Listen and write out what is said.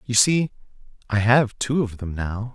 You see, I have 2 of them now.